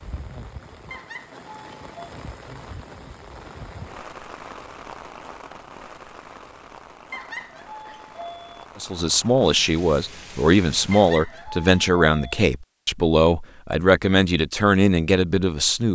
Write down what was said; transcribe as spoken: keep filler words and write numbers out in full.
はい。Vessels as small as she was, or even smaller, to venture around the Cape. Below, I'd recommend you to turn in and get a bit of a snooze.